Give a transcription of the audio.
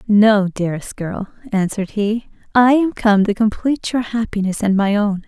"No, dearest girl," answered he. "I am come to complete your happiness and my own.